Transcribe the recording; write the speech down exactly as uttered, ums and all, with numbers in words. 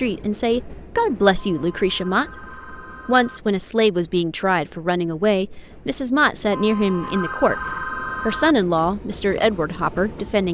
street and say, "God bless you, Lucretia Mott." Once, when a slave was being tried for running away, Missus Mott sat near him in the court, her son-in-law, Mister Edward Hopper, defending